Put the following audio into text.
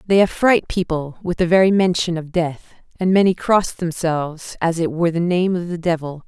They affright people with the very mention of death, and many cross themselves as it were the name of the devil,